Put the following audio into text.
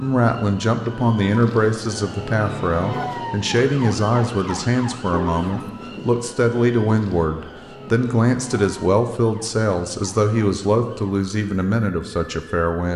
Rattlin jumped upon the inner braces of the taffrail, and shading his eyes with his hands for a moment, looked steadily to windward, then glanced at his well-filled sails as though he was loath to lose even a minute of such a fair wind.